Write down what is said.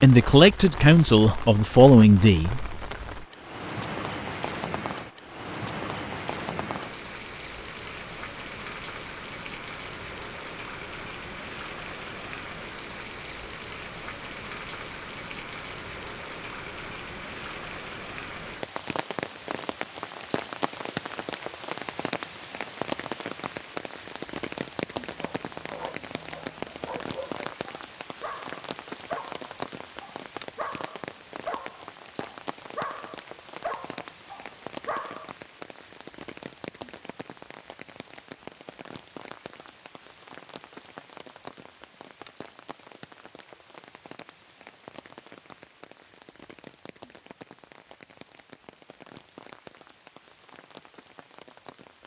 In the collected council of the following day,